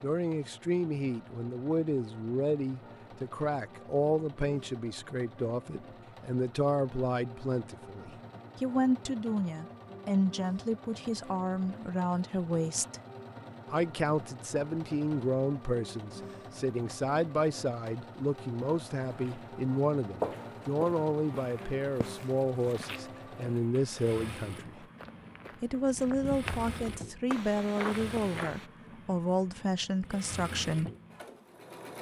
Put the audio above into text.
During extreme heat, when the wood is ready to crack, all the paint should be scraped off it and the tar applied plentifully. He went to Dunya and gently put his arm around her waist. I counted 17 grown persons sitting side by side, looking most happy in one of them, drawn only by a pair of small horses, and in this hilly country. It was a little pocket 3-barrel revolver of old-fashioned construction.